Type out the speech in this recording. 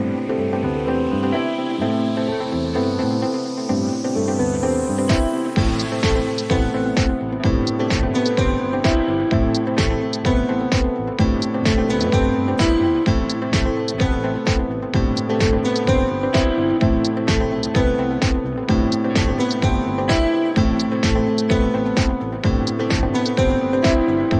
(no speech)